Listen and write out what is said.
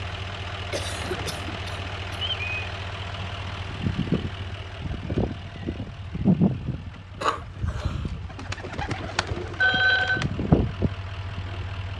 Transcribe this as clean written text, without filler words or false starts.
(no speech)